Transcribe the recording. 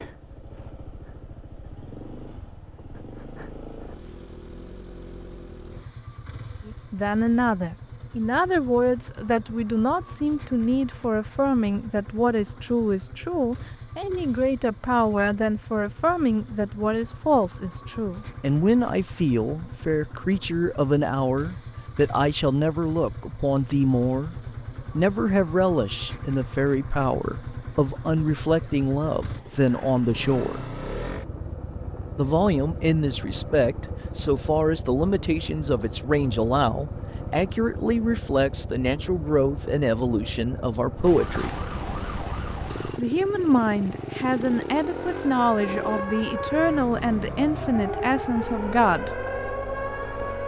Then another. In other words, that we do not seem to need for affirming that what is true any greater power than for affirming that what is false is true. And when I feel, fair creature of an hour, that I shall never look upon thee more, never have relish in the fairy power of unreflecting love than on the shore. The volume, in this respect, so far as the limitations of its range allow, accurately reflects the natural growth and evolution of our poetry. The human mind has an adequate knowledge of the eternal and infinite essence of God.